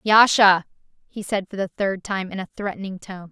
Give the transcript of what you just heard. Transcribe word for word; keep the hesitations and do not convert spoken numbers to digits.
Yasha, he said for the third time in a threatening tone.